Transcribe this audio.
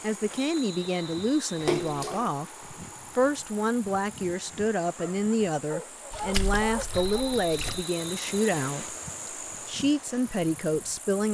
As the candy began to loosen and drop off, first one black ear stood up and then the other, and last the little legs began to shoot out, sheets and petticoats spilling